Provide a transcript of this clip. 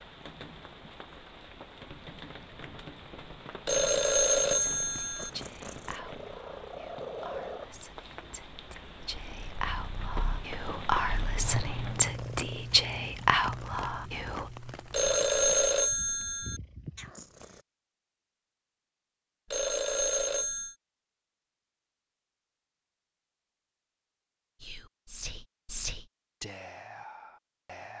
DJ Outlaw. You see.